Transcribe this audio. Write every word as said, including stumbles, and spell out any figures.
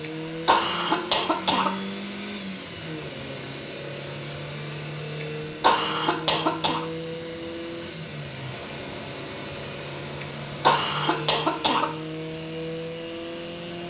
(no speech)